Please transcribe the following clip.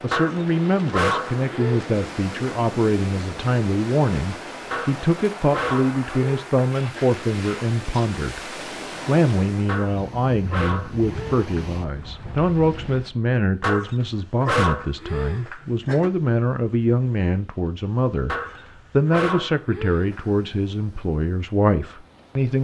a certain remembrance connected with that feature operating as a timely warning, he took it thoughtfully between his thumb and forefinger and pondered. Lamley, meanwhile, eyeing him with furtive eyes. John Rokesmith's manner towards Mrs. Boffin at this time was more the manner of a young man towards a mother than that of a secretary towards his employer's wife. Anything